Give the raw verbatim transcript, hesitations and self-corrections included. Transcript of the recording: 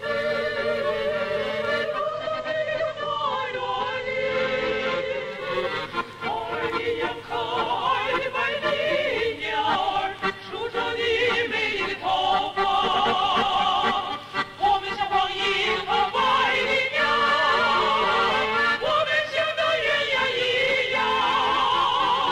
(no speech)